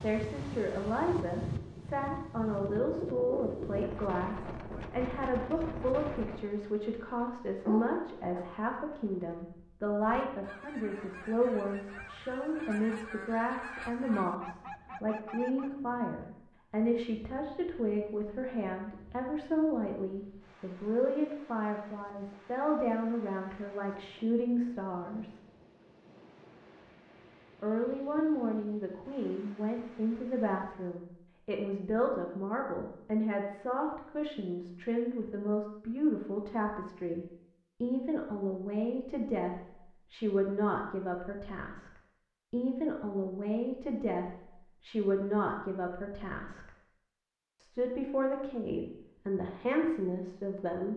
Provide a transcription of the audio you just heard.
Their sister Eliza sat on a little stool of plate glass and had a book full of pictures which had cost as much as half a kingdom. The light of hundreds of glowworms shone amidst the grass and the moss like green fire, and if she touched a twig with her hand ever so lightly, the brilliant fireflies fell down around her like shooting stars. Early one morning the queen went into the bathroom. It was built of marble and had soft cushions trimmed with the most beautiful tapestry. Even on the way to death, she would not give up her task. Even on the way to death, she would not give up her task. Stood before the cave, and the handsomest of them